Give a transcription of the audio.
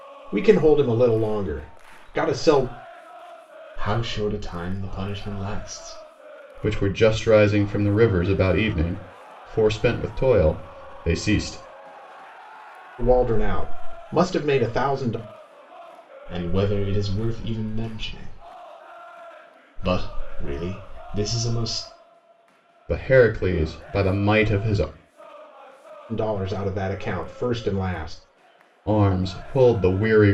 We can hold him a little longer. Gotta sell... How short a time the punishment lasts. Which were just rising from the rivers about evening. Forespent with toil, they ceased. Waldron out. Must have made 1,000... And whether it is worth even mentioning. But, really, this is a most... But Heracles, by the might of his $, out of that account, first and last. Arms pulled the weary